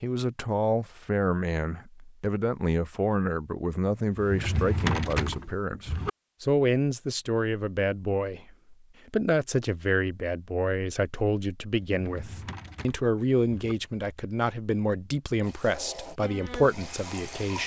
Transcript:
He was a tall, fair man, evidently a foreigner, but with nothing very striking about his appearance. So ends the story of a bad boy. But not such a very bad boy as I told you to begin with. Into a real engagement, I could not have been more deeply impressed by the importance of the occasion.